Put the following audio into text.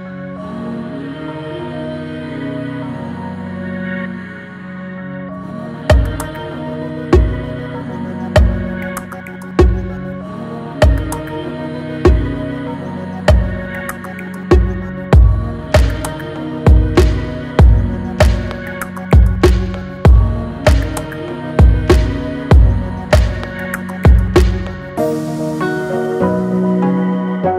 (no speech)